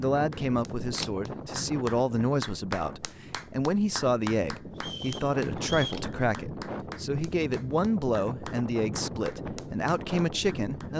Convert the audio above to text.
The lad came up with his sword to see what all the noise was about, and when he saw the egg, he thought it a trifle to crack it. So he gave it one blow, and the egg split, and out came a chicken,